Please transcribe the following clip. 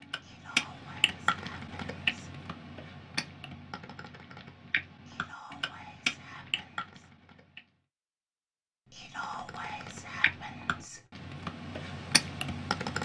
(no speech)